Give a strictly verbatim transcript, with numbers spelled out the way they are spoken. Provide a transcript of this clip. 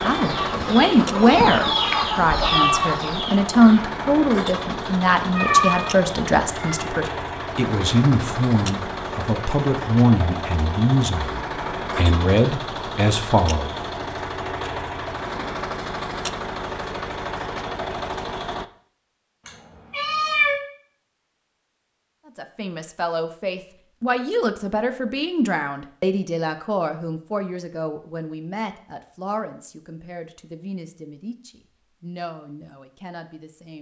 "How? When? Where?" cried Prince Hervey, in a tone totally different from that in which he had first addressed Mister Purdy. It was in the form of a public warning and news item, and read as follows. "That's a famous fellow, faith. Why, you look the better for being drowned. Lady Delacour, whom four years ago, when we met at Florence, you compared to the Venus de Medici. No, no, it cannot be the same.